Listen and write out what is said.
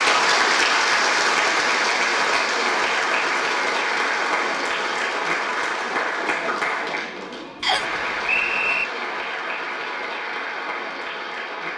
(no speech)